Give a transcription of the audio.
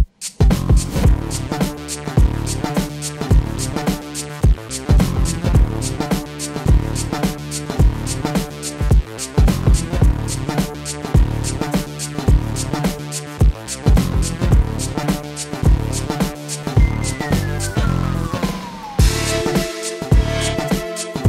(no speech)